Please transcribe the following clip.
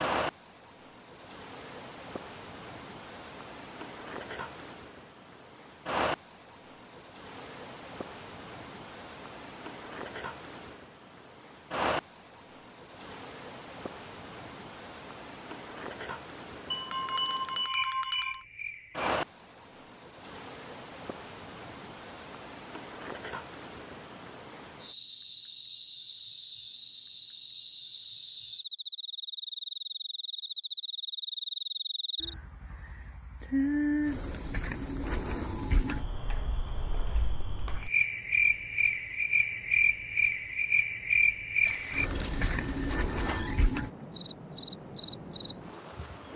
(no speech)